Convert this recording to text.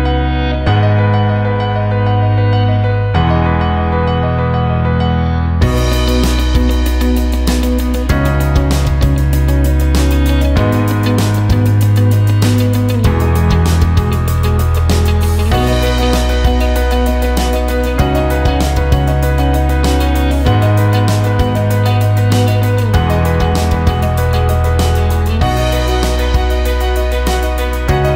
(no speech)